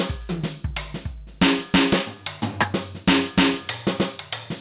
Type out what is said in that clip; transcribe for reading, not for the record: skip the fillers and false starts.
(no speech)